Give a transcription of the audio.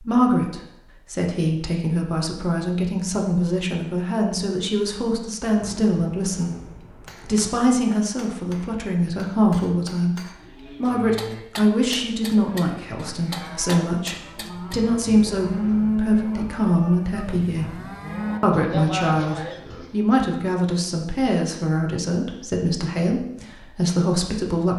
"Margaret," said he, taking her by surprise and getting sudden possession of her hand so that she was forced to stand still and listen, despising herself for the fluttering at her heart all the time. "Margaret, I wish you did not like Helston so much. It did not seem so perfectly calm and happy here." "Margaret, my child, you might have gathered us some pears for our dessert," said Mr. Hale, as the hospitable